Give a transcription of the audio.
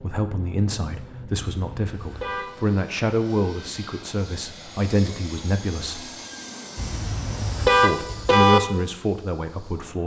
With help on the inside, this was not difficult, for in that shadow world of Secret Service, identity was nebulous. The mercenaries fought their way upward floor